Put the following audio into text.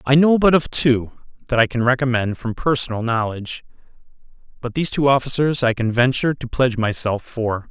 I know but of 2 that I can recommend from personal knowledge, but these 2 officers I can venture to pledge myself for.